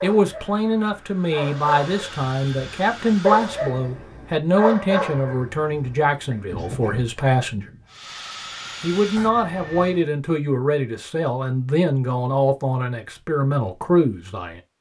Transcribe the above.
It was plain enough to me by this time that Captain Blastblow had no intention of returning to Jacksonville for his passenger. He would not have waited until you were ready to sail and then gone off on an experimental cruise, Diane.